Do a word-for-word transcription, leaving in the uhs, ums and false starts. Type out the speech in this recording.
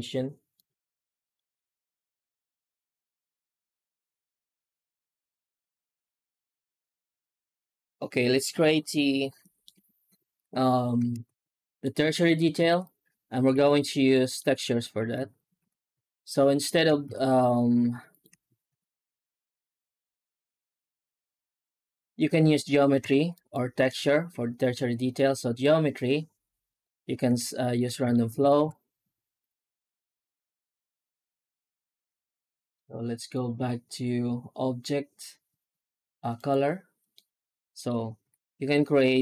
Nation. Okay, let's create the um the tertiary detail, and we're going to use textures for that. So instead of um you can use geometry or texture for the tertiary detail. So geometry, you can uh, use random flow. So let's go back to object uh, color. So you can create